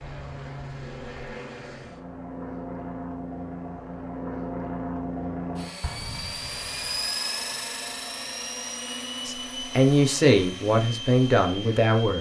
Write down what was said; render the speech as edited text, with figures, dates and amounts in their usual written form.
And you see what has been done with our work.